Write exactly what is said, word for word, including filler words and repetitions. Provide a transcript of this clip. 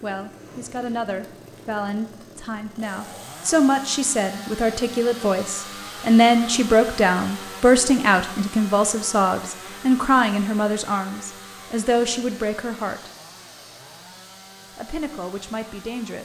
Well, he's got another Valentine now. So much she said with articulate voice, and then she broke down, bursting out into convulsive sobs and crying in her mother's arms, as though she would break her heart. A pinnacle which might be dangerous,